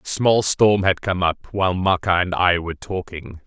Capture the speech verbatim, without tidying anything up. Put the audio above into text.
Small storm had come up while Maka and I were talking.